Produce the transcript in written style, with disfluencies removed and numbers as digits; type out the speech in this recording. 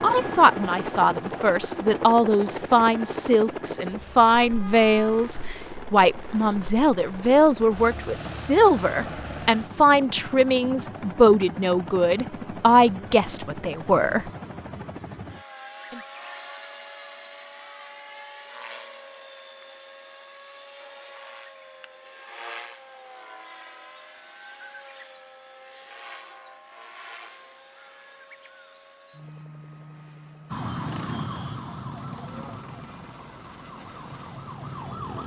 I thought when I saw them first that all those fine silks and fine veils, why, Ma'amselle, their veils were worked with silver, and fine trimmings boded no good. I guessed what they were.